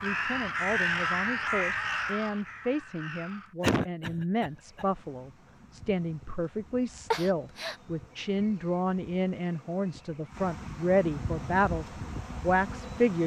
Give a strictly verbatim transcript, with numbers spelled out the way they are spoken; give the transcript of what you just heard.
Lieutenant Alden was on his horse, and facing him was an immense buffalo, standing perfectly still, with chin drawn in and horns to the front, ready for battle. Wax figured